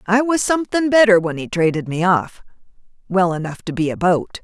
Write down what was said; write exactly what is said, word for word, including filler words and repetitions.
I was something better when he traded me off. Well enough to be a boat.